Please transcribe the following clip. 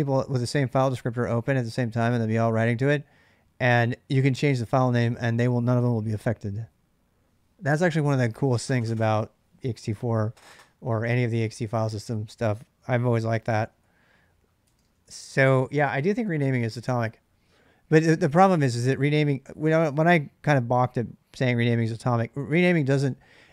people with the same file descriptor open at the same time, and they'll be all writing to it, and you can change the file name, and none of them will be affected. That's actually one of the coolest things about ext4 or any of the ext file system stuff. I've always liked that. So yeah, I do think renaming is atomic, but the problem is that renaming, when I kind of balked at saying renaming is atomic, renaming doesn't,